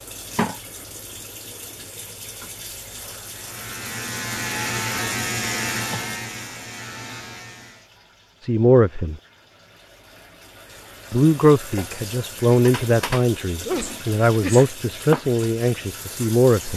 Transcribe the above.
See more of him. Blue Grosbeak had just flown into that pine tree, and I was most distressingly anxious to see more of him.